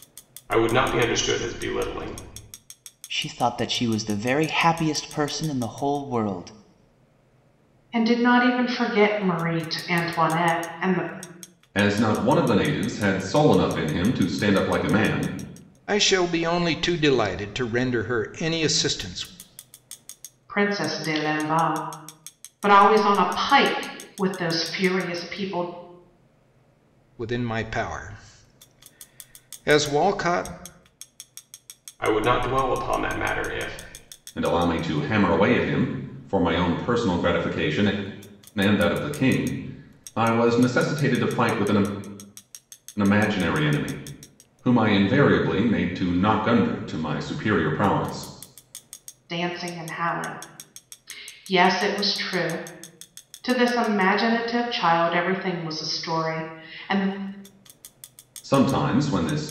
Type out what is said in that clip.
I would not be understood as belittling. She thought that she was the very happiest person in the whole world. And did not even forget Marie Antoinette and As not one of the natives had soul enough in him to stand up like a man. I shall be only too delighted to render her any assistance. Princess de Lamballe, but always on a pike with those furious people. Within my power. As Walcott, I would not dwell upon that matter if... And allow me to hammer away at him, for my own personal gratification and that of the king, I was necessitated to fight with an imaginary enemy, whom I invariably made to knock under to my superior prowess. Dancing and howling. Yes, it was true. To this imaginative child, everything was a story, and... Sometimes, when this